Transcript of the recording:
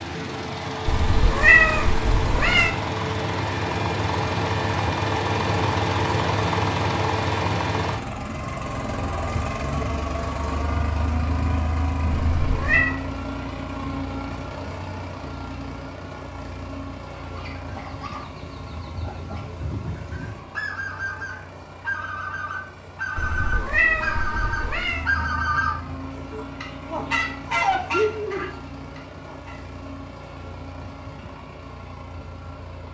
(no speech)